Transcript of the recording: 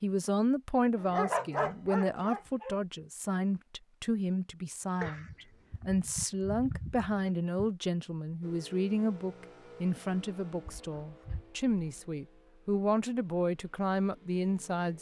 He was on the point of asking when the Artful Dodger signed to him to be silent and slunk behind an old gentleman who was reading a book in front of a bookstall, chimney sweep, who wanted a boy to climb up the insides